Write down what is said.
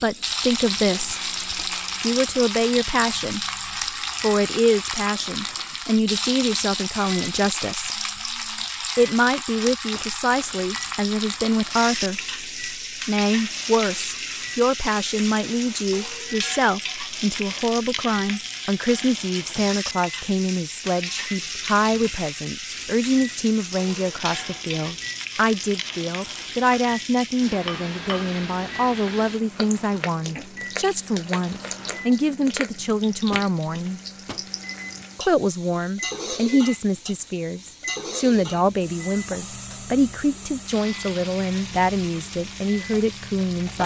But think of this. You were to obey your passion, for it is passion, and you deceive yourself in calling it justice. It might be with you precisely as it has been with Arthur. Nay, worse, your passion might lead you, yourself, into a horrible crime. On Christmas Eve, Santa Claus came in his sledge heaped high with presents, urging his team of reindeer across the field. I did feel that I'd ask nothing better than to go in and buy all the lovely things I wanted, just for once, and give them to the children tomorrow morning. Quilt was warm, and he dismissed his fears. Soon the doll baby whimpered, but he creaked his joints a little, and that amused it, and he heard it cooing inside.